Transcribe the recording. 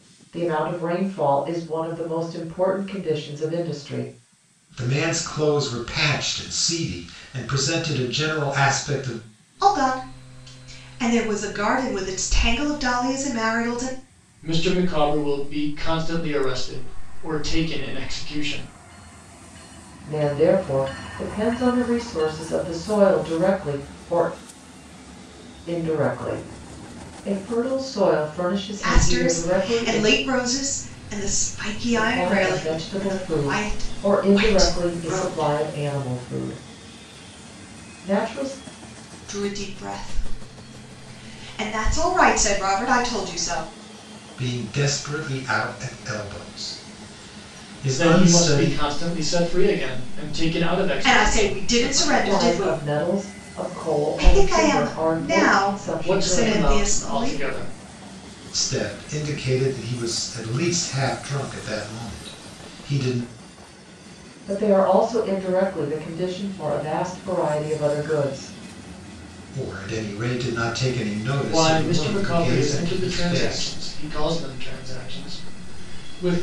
The amount of rainfall is one of the most important conditions of industry. The man's clothes were patched and seedy and presented a general aspect of, oh God. And there was a garden with its tangle of dahlias and marigolds and... Mr. Micawber will be constantly arrested or taken in execution. Man, therefore, depends on the resources of the soil directly or indirectly. A fertile soil furnishes asters and late roses and the spiky iron railing, vegetable food, or indirectly the supply of animal food. Naturals drew a deep breath. And that's all right, said Robert. I told you so. Being desperately out at elbows. Then he must be constantly set free again and taken out of execution. And I say we didn't surrender, did we? Of metals, of coal, I think I am now. What's the amount altogether? Step indicated that he was at least half drunk at that moment. He didn't. But they are also indirectly the condition for a vast variety of other goods. Or at any rate did not take any notice. Why, Mr. Micawber has entered the transactions. He calls them transactions.